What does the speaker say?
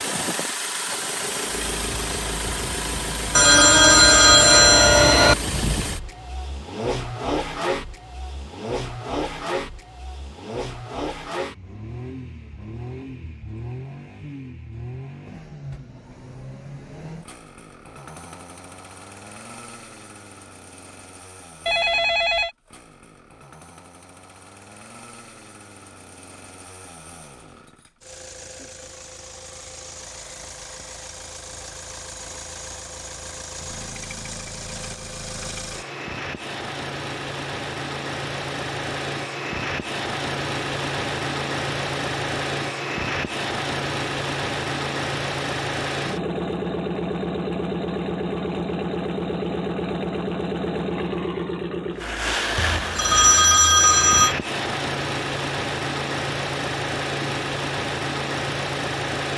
(no speech)